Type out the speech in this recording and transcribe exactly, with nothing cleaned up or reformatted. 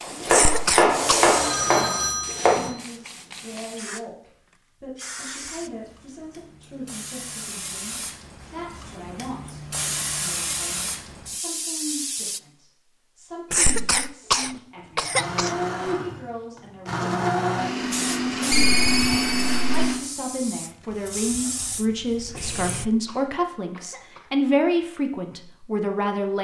But as you say that, does that have true consistency? That's what I want. Something different. Something different everywhere. Girls and their like to stop in there for their rings, brooches, scarf pins, or cufflinks, and very frequent were the rather